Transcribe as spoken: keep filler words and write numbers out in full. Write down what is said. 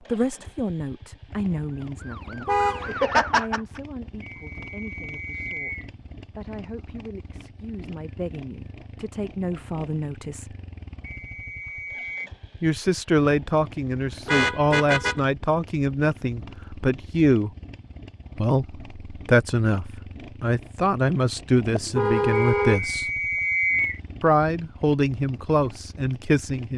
The rest of your note, I know, means nothing. I am so unequal to anything of the sort that I hope you will excuse my begging you to take no farther notice. Your sister lay talking in her sleep all last night, talking of nothing but you. Well, that's enough. I thought I must do this and begin with this. Pride, holding him close and kissing him.